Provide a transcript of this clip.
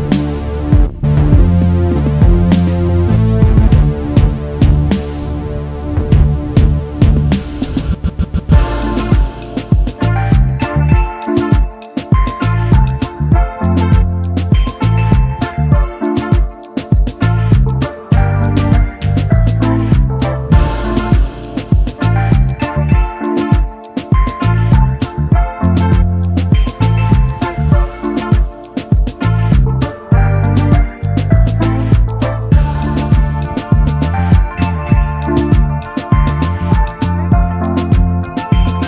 (no speech)